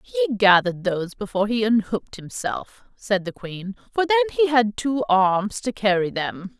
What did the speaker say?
"He gathered those before he unhooked himself," said the Queen, "for then he had 2 arms to carry them."